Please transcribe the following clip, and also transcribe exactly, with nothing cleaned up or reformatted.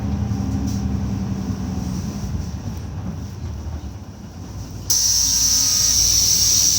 (no speech)